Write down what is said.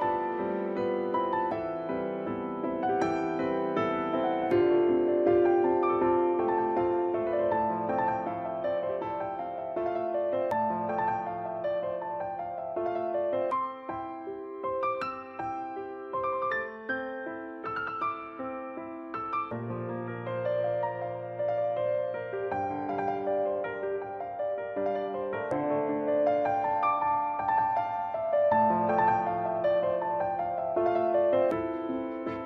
(no speech)